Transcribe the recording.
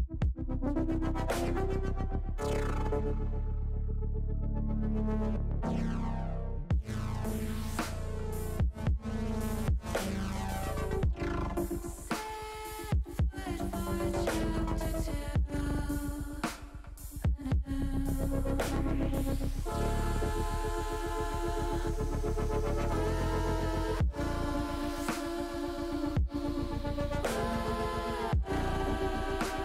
(no speech)